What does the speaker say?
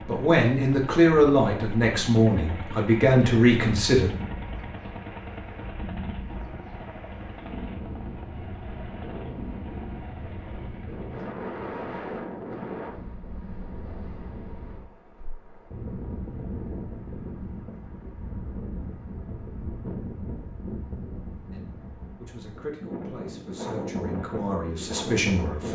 But when, in the clearer light of next morning, I began to reconsider, which was a critical place for search or inquiry if suspicion were afoot.